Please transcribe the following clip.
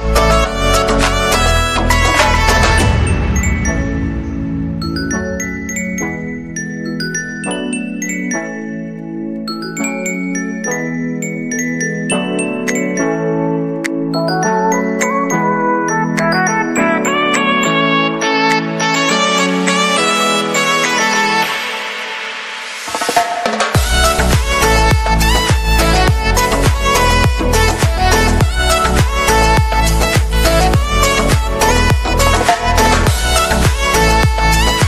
(no speech)